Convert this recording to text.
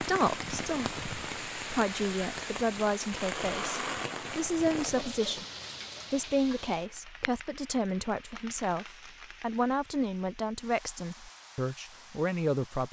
Stop! Stop! cried Juliet, the blood rising to her face. This is only supposition. This being the case, Cuthbert determined to act for himself, and one afternoon went down to Rexton church or any other proper